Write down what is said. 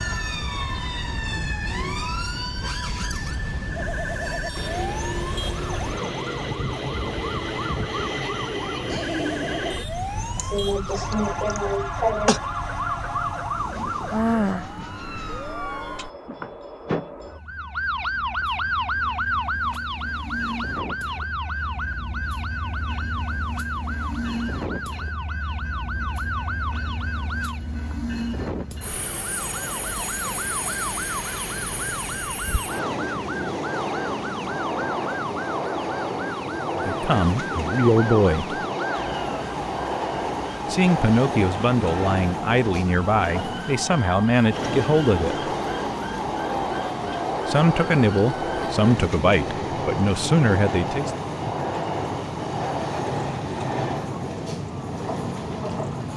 Become a real boy. Seeing Pinocchio's bundle lying idly nearby, they somehow managed to get hold of it. Some took a nibble, some took a bite, but no sooner had they tasted